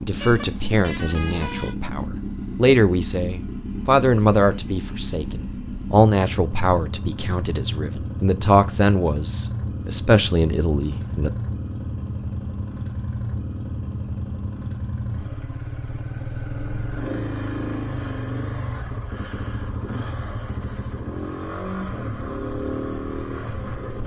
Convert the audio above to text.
defer to parents as a natural power. Later we say, father and mother are to be forsaken, all natural power to be counted as riven. And the talk then was, especially in Italy,